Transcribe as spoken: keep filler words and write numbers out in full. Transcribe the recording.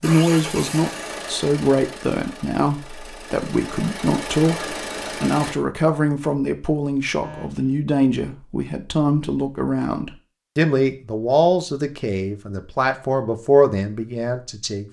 The noise was not so great though, now that we could not talk, and after recovering from the appalling shock of the new danger, we had time to look around. Dimly, the walls of the cave and the platform before them began to take